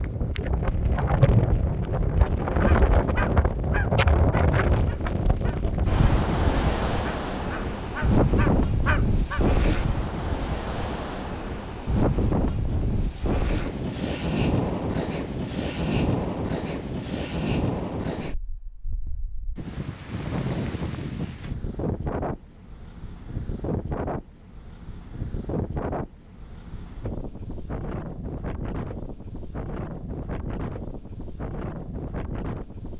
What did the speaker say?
(no speech)